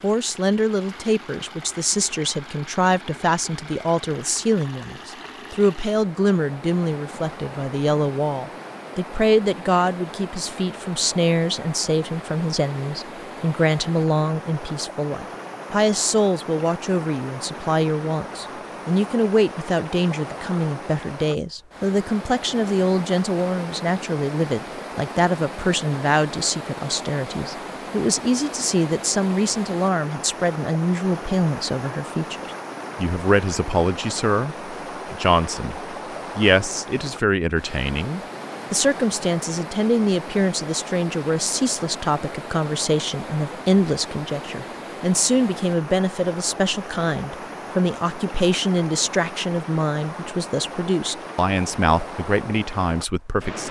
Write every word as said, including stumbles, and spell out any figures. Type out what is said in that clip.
four slender little tapers which the sisters had contrived to fasten to the altar with sealing wax threw a pale glimmer dimly reflected by the yellow wall. They prayed that God would keep his feet from snares and save him from his enemies, and grant him a long and peaceful life. Pious souls will watch over you and supply your wants, and you can await without danger the coming of better days. Though the complexion of the old gentlewoman was naturally livid, like that of a person vowed to secret austerities, it was easy to see that some recent alarm had spread an unusual paleness over her features. You have read his apology, sir? Johnson. Yes, it is very entertaining. The circumstances attending the appearance of the stranger were a ceaseless topic of conversation and of endless conjecture, and soon became a benefit of a special kind, from the occupation and distraction of mind which was thus produced. Lion's mouth a great many times with perfect